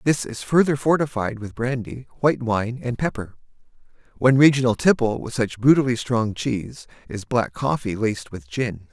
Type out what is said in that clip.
This is further fortified with brandy, white wine, and pepper. One regional tipple with such brutally strong cheese is black coffee laced with gin.